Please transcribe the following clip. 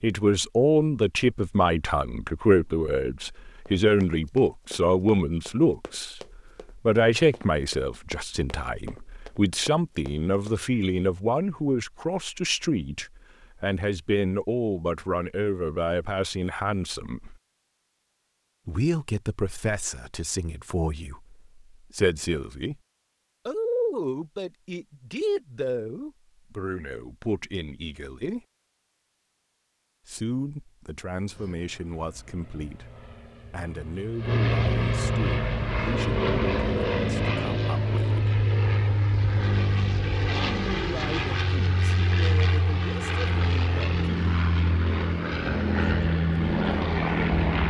It was on the tip of my tongue to quote the words, "His only books are woman's looks." But I checked myself just in time, with something of the feeling of one who has crossed a street and has been all but run over by a passing hansom. "We'll get the professor to sing it for you," said Sylvie. "Oh, but it did, though," Bruno put in eagerly. Soon the transformation was complete, and a noble lion stood, wishing the Lords to come up with it.